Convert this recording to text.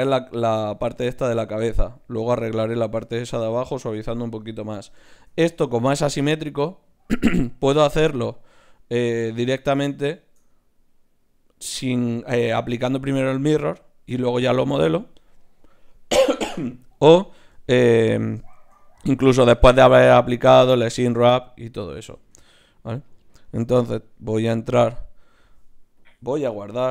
la parte esta de la cabeza. Luego arreglaré la parte esa de abajo suavizando un poquito más. Esto, como es asimétrico, puedo hacerlo directamente sin aplicando primero el mirror y luego ya lo modelo. O incluso después de haber aplicado el Scene Wrap y todo eso, ¿vale? Entonces voy a entrar, voy a guardar.